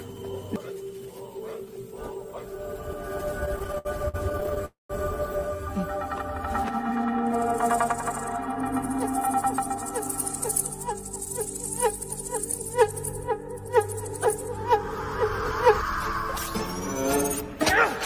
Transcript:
(no speech)